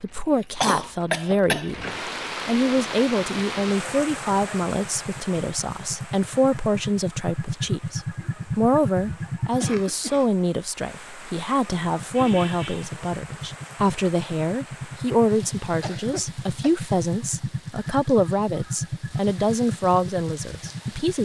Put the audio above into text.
The poor cat felt very weak, and he was able to eat only 35 mullets with tomato sauce and 4 portions of tripe with cheese. Moreover, as he was so in need of strength, he had to have 4 more helpings of butterfish. After the hare, he ordered some partridges, a few pheasants, a couple of rabbits, and a dozen frogs and lizards. Pieces